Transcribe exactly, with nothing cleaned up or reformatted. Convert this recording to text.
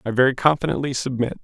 I very confidently submit